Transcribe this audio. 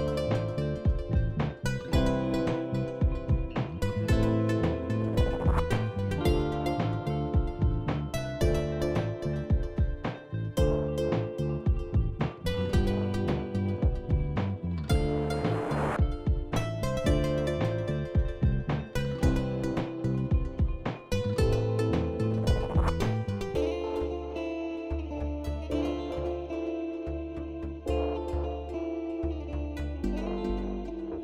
(no speech)